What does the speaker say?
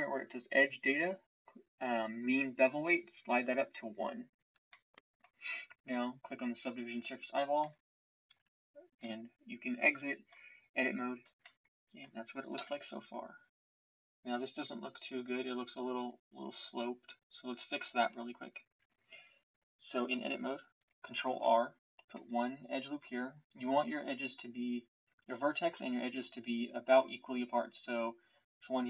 where it says edge data, mean bevel weight, slide that up to 1. Now click on the subdivision surface eyeball, and you can exit edit mode, and that's what it looks like so far. Now this doesn't look too good, it looks a little sloped, so let's fix that really quick. So in edit mode, Control R, put one edge loop here. You want your edges to be, your vertex and your edges to be about equally apart, so if one